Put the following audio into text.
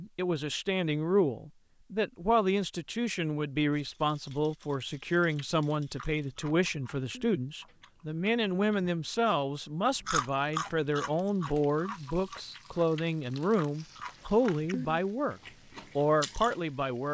it was a standing rule that while the institution would be responsible for securing someone to pay the tuition for the students, the men and women themselves must provide for their own board, books, clothing, and room wholly by work, or partly by work